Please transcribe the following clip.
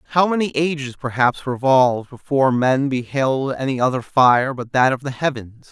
How many ages perhaps revolved before men beheld any other fire but that of the heavens?